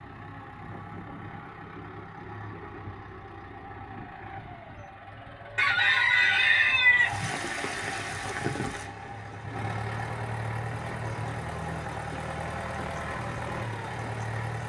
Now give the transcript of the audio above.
(no speech)